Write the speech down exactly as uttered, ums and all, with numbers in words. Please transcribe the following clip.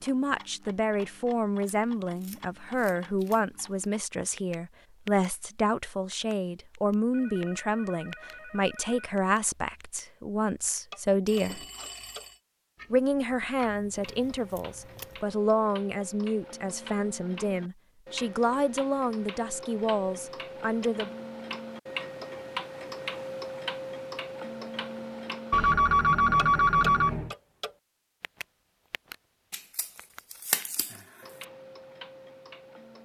too much the buried form resembling of her who once was mistress here, lest doubtful shade or moonbeam trembling might take her aspect, once so dear. Wringing her hands at intervals, but long as mute as phantom dim, she glides along the dusky walls, under the